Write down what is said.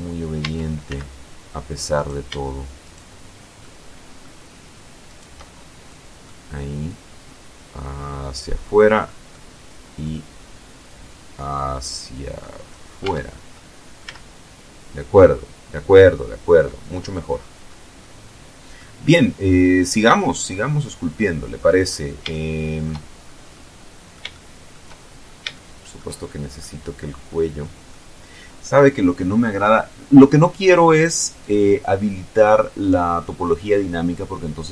muy obediente a pesar de todo. Ahí, hacia afuera y hacia afuera. De acuerdo, de acuerdo, de acuerdo. Mucho mejor. Bien, sigamos esculpiendo, ¿le parece? Por supuesto que necesito que el cuello... Sabe que lo que no me agrada, lo que no quiero es habilitar la topología dinámica, porque entonces